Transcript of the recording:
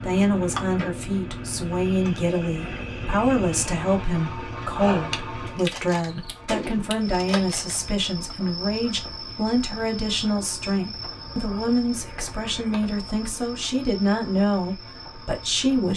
Diana was on her feet, swaying giddily, powerless to help him, cold with dread. That confirmed Diana's suspicions, and rage lent her additional strength. The woman's expression made her think so. She did not know, but she was